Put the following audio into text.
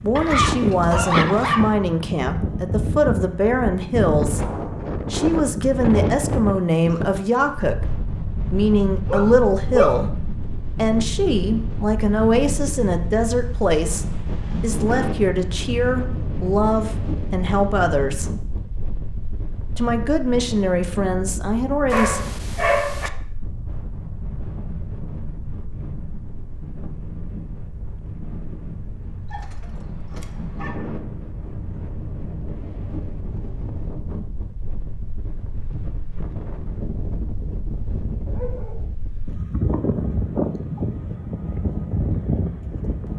Born as she was in a rough mining camp at the foot of the barren hills, she was given the Eskimo name of Yakuk, meaning a little hill, and she, like an oasis in a desert place, is left here to cheer, love, and help others. To my good missionary friends, I had already